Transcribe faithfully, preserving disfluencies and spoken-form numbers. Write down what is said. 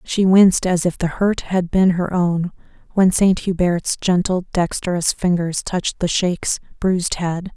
She winced as if the hurt had been her own when Saint Hubert's gentle, dexterous fingers touched the Sheikh's bruised head.